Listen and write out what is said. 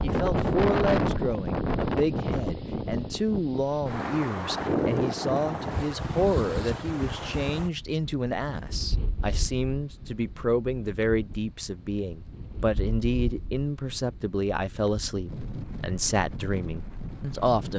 He felt 4 legs growing, a big head, and 2 long ears, and he saw to his horror that he was changed into an ass. I seemed to be probing the very deeps of being, but indeed imperceptibly I fell asleep, and sat dreaming. It's oft